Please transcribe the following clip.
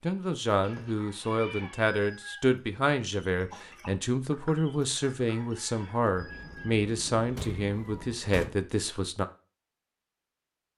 General Jean, who, soiled and tattered, stood behind Javert, and whom the porter was surveying with some horror, made a sign to him with his head that this was not